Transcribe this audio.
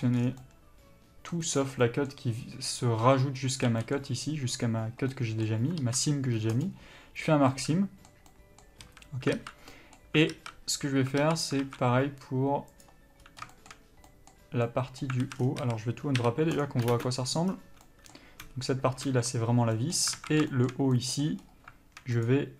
sélectionner tout sauf la cut qui se rajoute jusqu'à ma cut ici, jusqu'à ma cut que j'ai déjà mis, ma sim que j'ai déjà mis. Je fais un mark sim. Ok. Et ce que je vais faire, c'est pareil pour la partie du haut. Alors je vais tout unwrapper déjà, qu'on voit à quoi ça ressemble. Donc cette partie là, c'est vraiment la vis. Et le haut ici, je vais